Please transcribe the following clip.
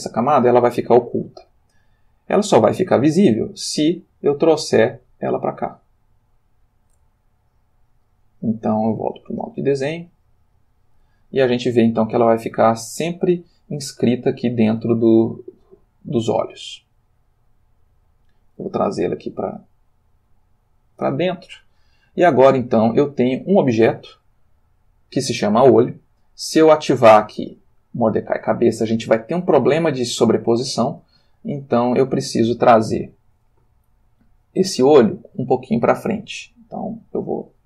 Essa camada ela vai ficar oculta. Ela só vai ficar visível se eu trouxer ela para cá. Então eu volto para o modo de desenho. E a gente vê então que ela vai ficar sempre inscrita aqui dentro dos olhos. Vou trazê-la aqui para dentro. E agora então eu tenho um objeto que se chama olho. Se eu ativar aqui Mordecai cabeça, a gente vai ter um problema de sobreposição. Então eu preciso trazer esse olho um pouquinho para frente. Então eu vou